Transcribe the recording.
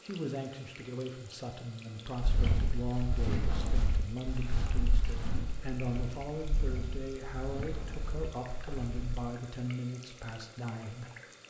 He was anxious to get away from Sutton, and the prospect of long days spent in London pleased her, and on the following Thursday Harold took her up to London by the 10 minutes past 9.